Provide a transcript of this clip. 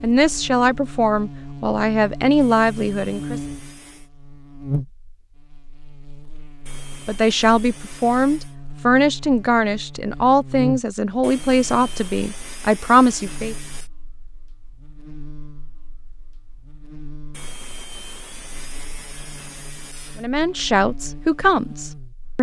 and this shall I perform while I have any livelihood in Christendom. But they shall be performed, furnished and garnished in all things as an holy place ought to be. I promise you faith. When a man shouts, who comes?